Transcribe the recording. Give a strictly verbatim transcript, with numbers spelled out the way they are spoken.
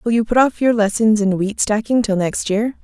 Will you put off your lessons and wheat stacking till next year?